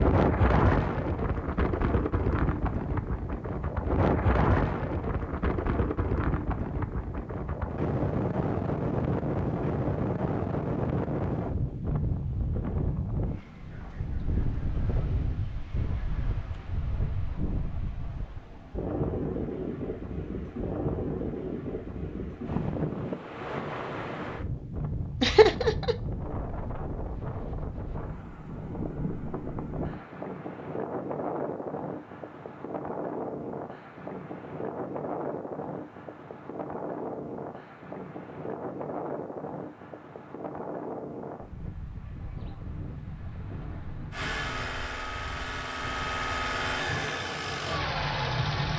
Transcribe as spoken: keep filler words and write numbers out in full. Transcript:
(no speech)